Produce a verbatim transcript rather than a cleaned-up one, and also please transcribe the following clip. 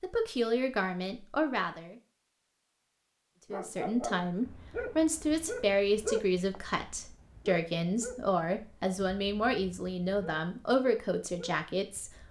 The peculiar garment, or rather, to a certain time, runs through its various degrees of cut. Jerkins, or, as one may more easily know them, overcoats or jackets,